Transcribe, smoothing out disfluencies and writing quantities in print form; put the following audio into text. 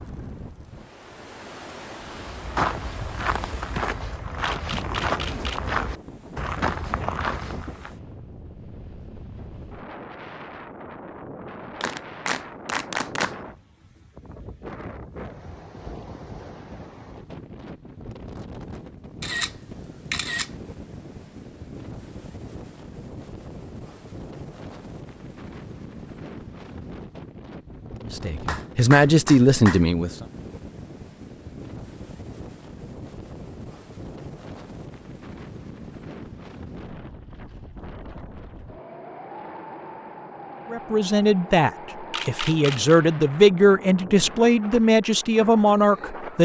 Mistaken. His Majesty listened to me with some... represented that if he exerted the vigor and displayed the majesty of a monarch,